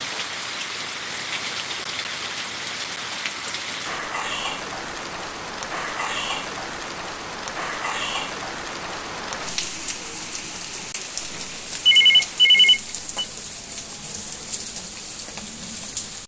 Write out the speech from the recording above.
(no speech)